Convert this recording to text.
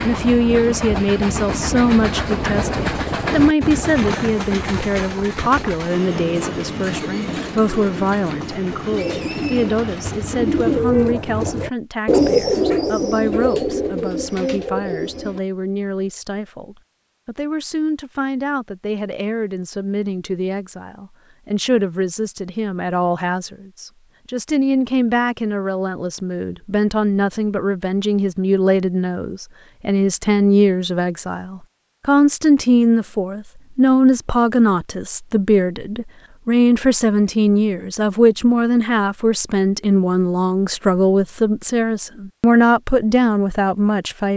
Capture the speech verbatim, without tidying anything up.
In a few years he had made himself so much detested that it might be said that he had been comparatively popular in the days of his first reign. Both were violent and cruel. Theodotus is said to have hung recalcitrant taxpayers up by ropes above smoky fires till they were nearly stifled. But they were soon to find out that they had erred in submitting to the exile, and should have resisted him at all hazards. Justinian came back in a relentless mood, bent on nothing but revenging his mutilated nose and his ten years of exile. Constantine the Fourth, known as Pogonatus the Bearded, reigned for seventeen years, of which more than half were spent in one long struggle with the Saracens, and were not put down without much fighting.